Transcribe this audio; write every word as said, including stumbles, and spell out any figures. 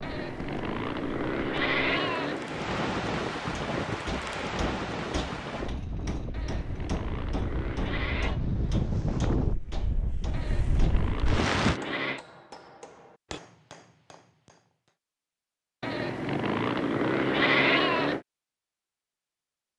(no speech)